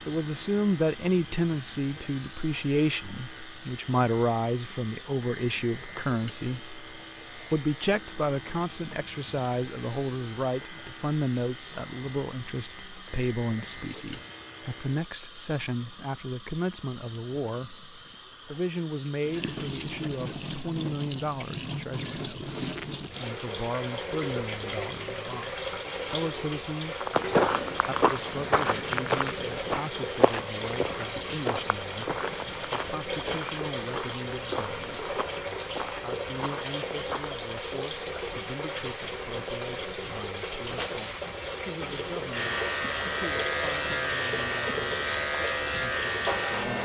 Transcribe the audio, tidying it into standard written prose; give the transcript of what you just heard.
It was assumed that any tendency to depreciation, which might arise from the overissue of currency, would be checked by the constant exercise of the holder's right to fund the notes at liberal interest payable in specie. At the next session after the commencement of the war, provision was made for the issue of $20 million in treasury notes, and for borrowing $30 million in bonds. Fellow citizens, after the struggles of ages that constituted the life of the Englishman, the constitutional representative government, our colonial ancestors were forced to vindicate their birthright by a pure form, because of the government who was quietly laying low and keeping